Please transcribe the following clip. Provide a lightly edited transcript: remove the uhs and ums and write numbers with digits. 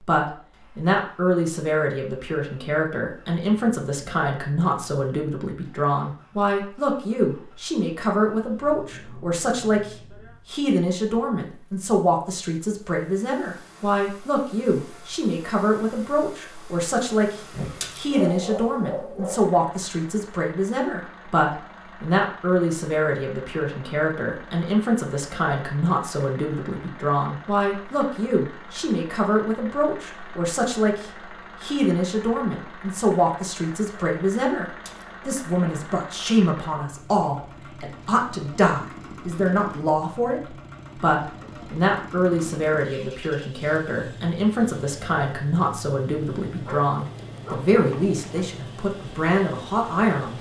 But in that early severity of the Puritan character, an inference of this kind could not so indubitably be drawn. Why, look you, she may cover it with a brooch, or such like heathenish adornment, and so walk the streets as brave as ever. Why, look you, she may cover it with a brooch, or such like heathenish adornment, and so walk the streets as brave as ever. But in that early severity of the Puritan character, an inference of this kind could not so indubitably be drawn. Why, look you, she may cover it with a brooch, or such like heathenish adornment, and so walk the streets as brave as ever. This woman has brought shame upon us all, and ought to die. Is there not law for it? But in that early severity of the Puritan character, an inference of this kind could not so indubitably be drawn. At the very least, they should have put the brand of a hot iron on